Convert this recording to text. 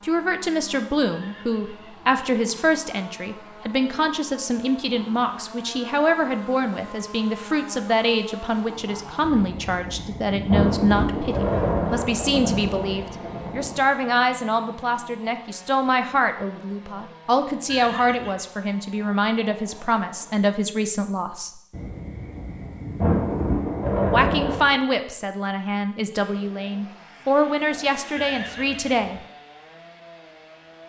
To revert to Mr. Bloom, who, after his first entry, had been conscious of some impudent mocks which he however had borne with as being the fruits of that age upon which it is commonly charged that it knows not pity. Must be seen to be believed. Your starving eyes and all beplastered neck, you stole my heart, O glue-pot. All could see how hard it was for him to be reminded of his promise and of his recent loss. A whacking fine whip, said Lenehan, is W. Lane. 4 winners yesterday and 3 today.